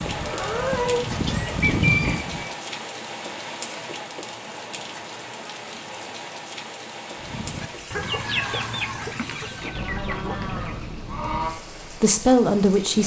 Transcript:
The spell under which she